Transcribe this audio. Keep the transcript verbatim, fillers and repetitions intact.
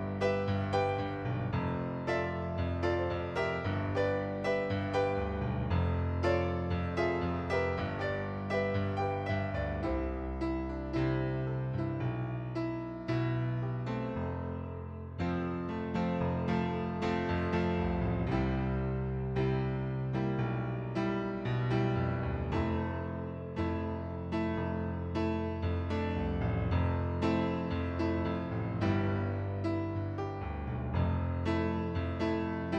(no speech)